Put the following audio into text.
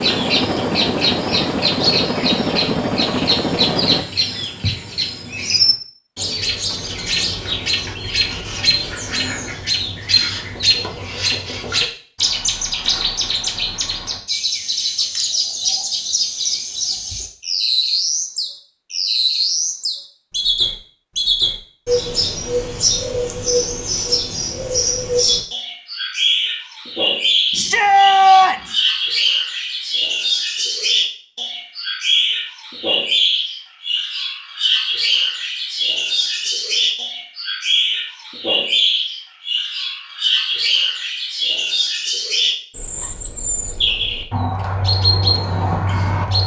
(no speech)